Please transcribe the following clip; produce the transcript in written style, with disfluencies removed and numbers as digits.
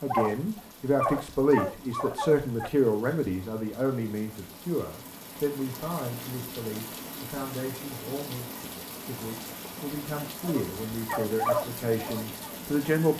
Again, if our fixed belief is that certain material remedies are the only means of cure, then we find in this belief the foundation of all mystics will become clear when we see their application to the general